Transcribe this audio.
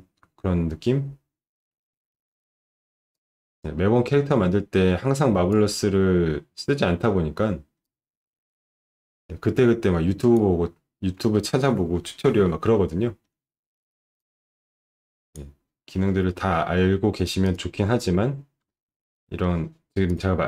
그런 느낌? 네, 매번 캐릭터 만들 때 항상 마블러스를 쓰지 않다 보니까 그때그때 막 유튜브 찾아보고 튜토리얼 막 그러거든요. 기능들을 다 알고 계시면 좋긴 하지만 이런 지금 제가